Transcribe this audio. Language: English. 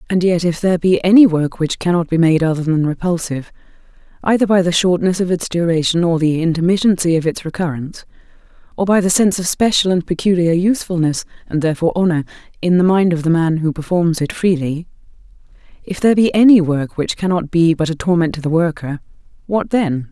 And yet if there be any work which cannot be made other than repulsive, either by the shortness of its duration or the intermittency of its recurrence, or by the sense of special and peculiar usefulness, and therefore honour, in the mind of the man who performs it freely, if there be any work which cannot be but a torment to the worker, what then?